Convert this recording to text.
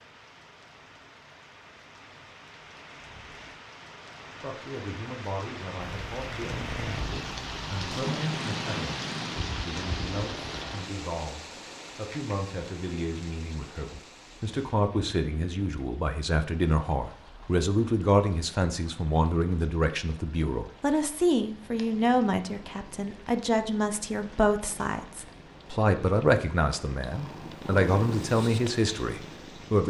Roughly, the human body is around 4 billion chemicals and permanent mechanics beginning to melt and dissolve. A few months after Villier's meeting with her, Mr. Clark was sitting as usual by his after-dinner hearth, resolutely guarding his fancies from wandering in the direction of the bureau. Let us see, for you know, my dear Captain, a judge must hear both sides. Plight, but I recognized the man, and I got him to tell me his history, or at